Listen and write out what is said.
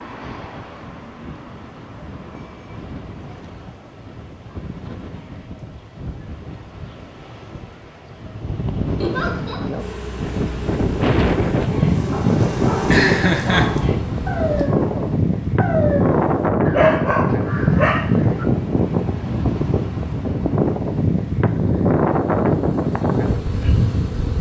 (no speech)